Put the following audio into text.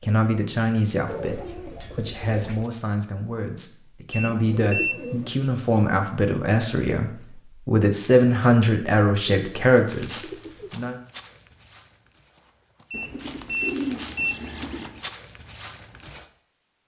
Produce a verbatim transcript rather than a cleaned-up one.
cannot be the Chinese alphabet, which has more signs than words. It cannot be the cuneiform alphabet of Assyria, with its seven hundred arrow-shaped characters. Not